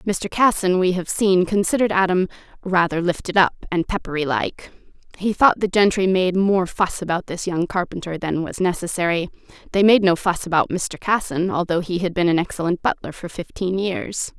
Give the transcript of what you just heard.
Mr. Casson, we have seen, considered Adam rather lifted up and peppery-like. He thought the gentry made more fuss about this young carpenter than was necessary. They made no fuss about Mr. Casson, although he had been an excellent butler for 15 years.